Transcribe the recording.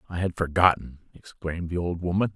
"I had forgotten," exclaimed the old woman.